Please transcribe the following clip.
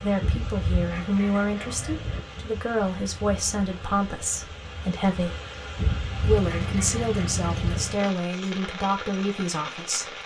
There are people here in whom you are interested? To the girl, his voice sounded pompous and heavy. Willard concealed himself in the stairway leading to Dr. Reevy's office.